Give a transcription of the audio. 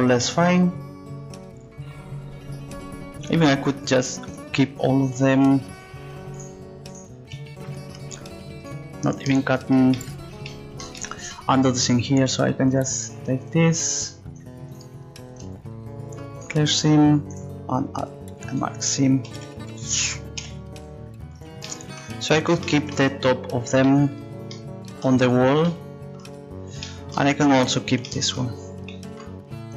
That's fine. Even I could just keep all of them, not even cutting under the thing here, so I can just take this, clear sim, and add a mark sim. So I could keep the top of them on the wall, and I can also keep this one.